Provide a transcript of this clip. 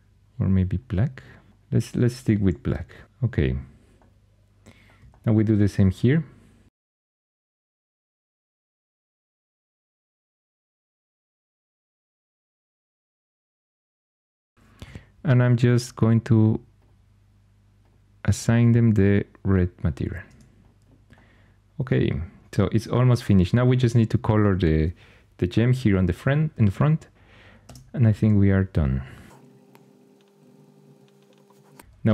or maybe black. Let's stick with black. Okay. Now we do the same here. And I'm just going to assign them the red material. Okay, so it's almost finished. Now we just need to color the gem here on the front, and I think we are done.